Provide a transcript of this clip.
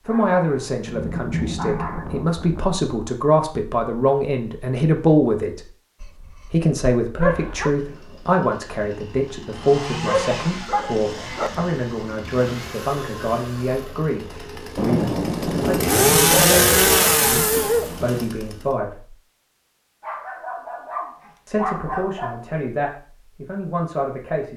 For my other essential of a country stick, it must be possible to grasp it by the wrong end and hit a ball with it. He can say with perfect truth, I once carried the ditch at the 4th of my second, or I remember when I drove into the bunker guarding the 8th green. Bogey being 5. Sense of proportion will tell you that if only one side of the case is